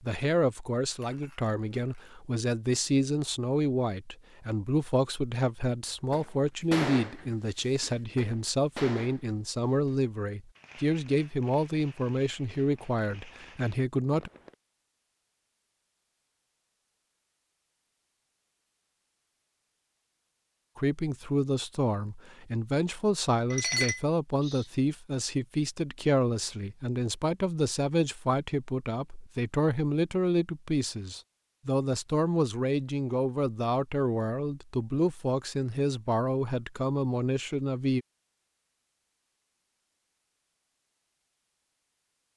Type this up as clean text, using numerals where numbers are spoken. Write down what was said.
The hair, of course, like the ptarmigan, was at this season snowy white, and Blue Fox would have had small fortune indeed in the chase had he himself remained in summer livery. Tears gave him all the information he required, and he could not creeping through the storm. In vengeful silence they fell upon the thief as he feasted carelessly, and in spite of the savage fight he put up, they tore him literally to pieces. Though the storm was raging over the outer world, to Blue Fox in his burrow had come a monition of evil.